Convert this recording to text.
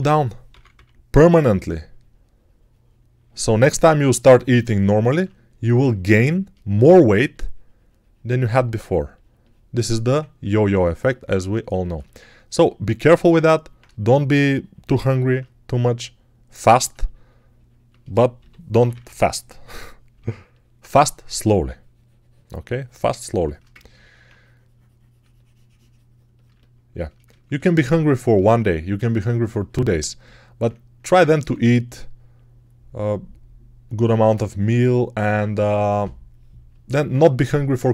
down permanently. So next time you start eating normally, you will gain more weight than you had before. This is the yo-yo effect, as we all know. So be careful with that. Don't be too hungry too much. Fast, but don't fast. Fast slowly. Okay, fast slowly. Yeah, you can be hungry for 1 day, you can be hungry for 2 days, but try then to eat a good amount of meal and then not be hungry for